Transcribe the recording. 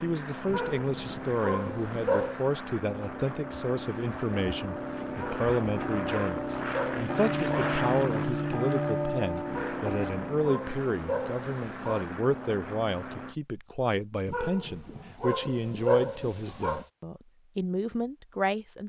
He was the first English historian who had recourse to that authentic source of information, the parliamentary journals, and such was the power of his political pen that at an early period government thought it worth their while to keep it quiet by a pension, which he enjoyed till his death. In movement, grace, and